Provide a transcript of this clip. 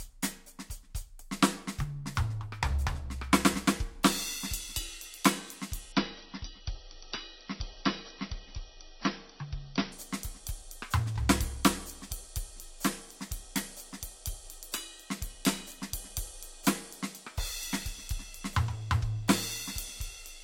(no speech)